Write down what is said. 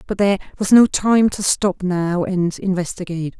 But there was no time to stop now and investigate.